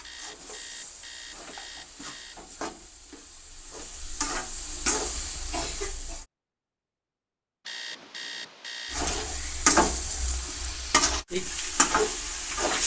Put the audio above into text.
(no speech)